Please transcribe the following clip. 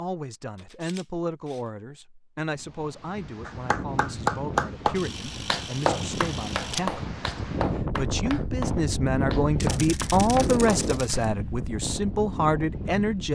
always done it, and the political orators, and I suppose I do it when I call Mrs. Bogart a Puritan and Mr. Stillbine a capitalist. But you businessmen are going to beat all the rest of us at it with your simple-hearted, energetic,